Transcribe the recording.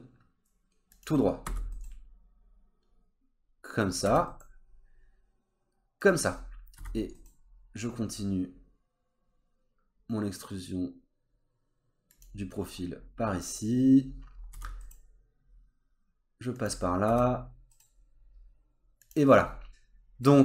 tout droit. Comme ça. Comme ça. Et je continue mon extrusion du profil par ici. Je passe par là. Et voilà. Donc,